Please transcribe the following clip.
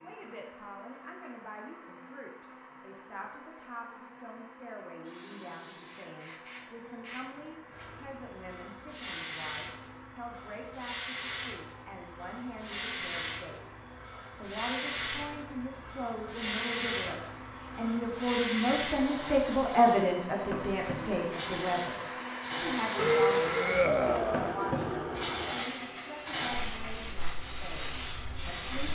Wait a bit, Polly. I'm going to buy you some fruit. They stopped at the top of the stone stairway leading down to the sands, where some comely peasant women, fishermen's wives, held great baskets of fruit, and in one hand was a pair of stakes. The water was pouring from his clothes in little rivulets, and he afforded most unmistakable evidence of the damp state of the weather. He had the dogs to watch them, and he could stretch above noise in outer space. Asleep